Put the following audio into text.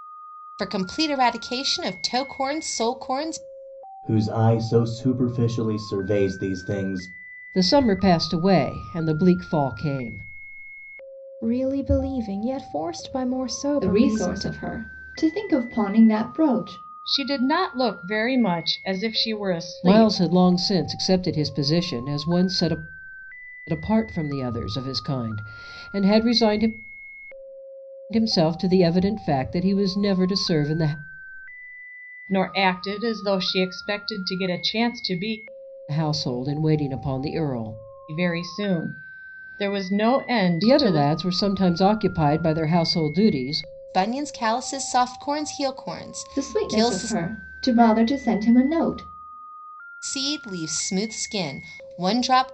For complete eradication of toe corns, sole corns, whose eye so superficially surveys these things. The summer passed away, and the bleak fall came. Really believing, yet forced by more sober the resource of her, to think of pawning that brooch. She did not look very much as if she were asleep. Miles had long since accepted his position as one set apart from the others of his kind, and had resigned himself to the evident fact that he was never to serve in the nor acted as though she expected to get a chance to be a household in waiting upon the Earl very soon. There was no end. The other lads were sometimes occupied by their household duties. Bunions, calluses, soft corns, heel corns. The sweetness of her, to bother to send him a note. Seed leaves smooth skin, 1 drop